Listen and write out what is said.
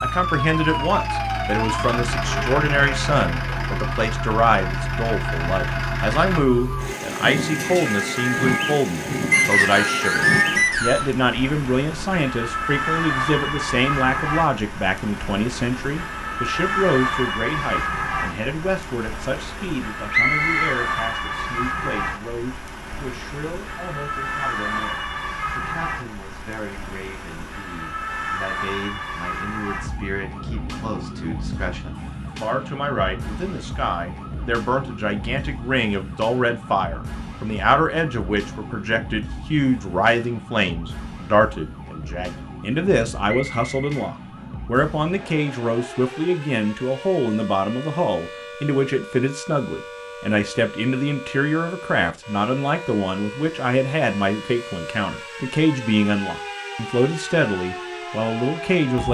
I comprehended at once that it was from this extraordinary sun that the place derived its doleful light. As I moved, an icy coldness seemed to enfold me, so that I shivered. Yet did not even brilliant scientists frequently exhibit the same lack of logic back in the 20th century? The ship rose to a great height and headed westward at such speed that the hum of the air past its smooth plates rose to a shrill, almost inaudible note. The captain was very grave indeed, and I bade my inward spirit keep close to discretion. Far to my right, within the sky, there burnt a gigantic ring of dull red fire, from the outer edge of which were projected huge writhing flames, darted and jagged. Into this I was hustled and locked, whereupon the cage rose swiftly again to a hole in the bottom of the hull, into which it fitted snugly, and I stepped into the interior of a craft not unlike the one with which I had had my fateful encounter, the cage being unlocked, and floated steadily, while a little cage was